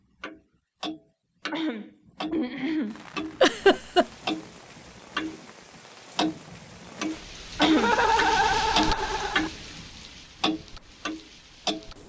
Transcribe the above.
(no speech)